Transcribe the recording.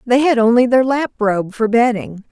They had only their lap robe for bedding.